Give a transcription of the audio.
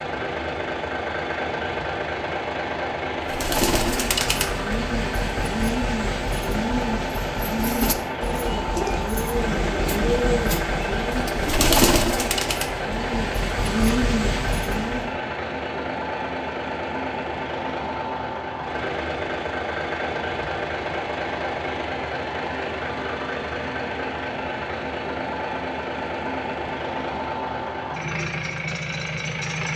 (no speech)